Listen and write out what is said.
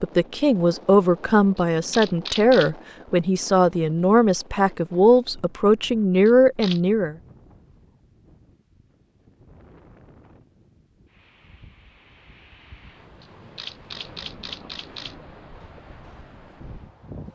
But the king was overcome by a sudden terror when he saw the enormous pack of wolves approaching nearer and nearer.